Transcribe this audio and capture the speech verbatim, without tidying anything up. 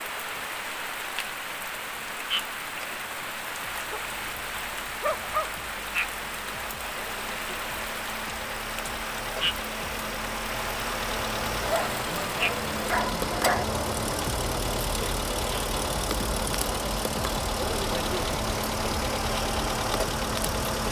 (no speech)